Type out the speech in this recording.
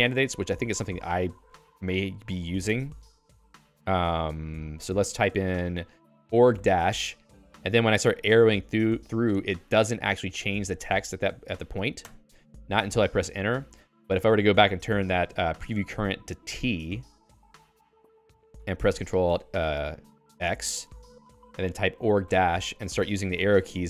candidates, which I think is something I may be using. So let's type in org dash, and then when I start arrowing through, it doesn't actually change the text at the point, not until I press enter. But if I were to go back and turn that preview current to T and press Control X, and then type org dash and start using the arrow keys,